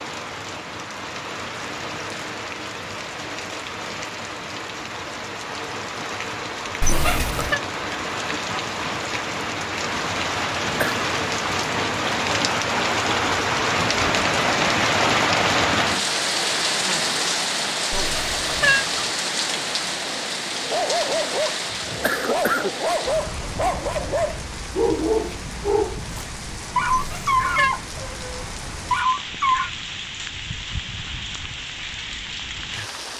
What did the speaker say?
(no speech)